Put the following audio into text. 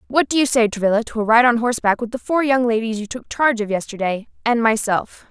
What do you say, Travilla, to a ride on horseback with the 4 young ladies you took charge of yesterday, and myself?"